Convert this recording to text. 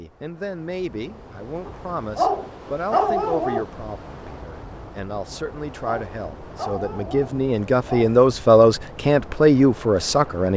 And then maybe, I won't promise, but I'll think over your problem, Peter. And I'll certainly try to help, so that McGivney and Guffey and those fellows can't play you for a sucker anymore.